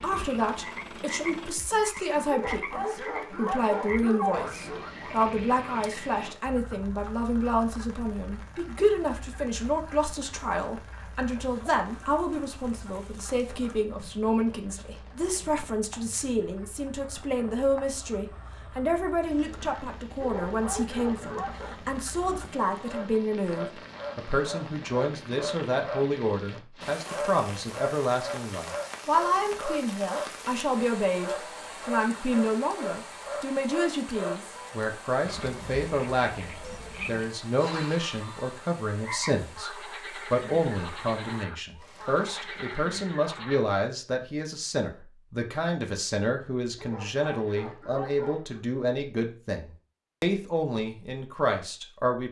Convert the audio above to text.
After that, it shall be precisely as I please, replied the real voice, while the black eyes flashed anything but loving glances upon him. Be good enough to finish Lord Gloucester's trial, and until then I will be responsible for the safekeeping of Sir Norman Kingsley. This reference to the ceiling seemed to explain the whole mystery, and everybody looked up at the corner whence he came from, and saw the flag that had been removed. A person who joins this or that holy order has the promise of everlasting life. While I am queen here, I shall be obeyed. When I am queen no longer, you may do as you please. Where Christ and faith are lacking, there is no remission or covering of sins, but only condemnation. First, a person must realize that he is a sinner, the kind of a sinner who is congenitally unable to do any good thing. Faith only in Christ are we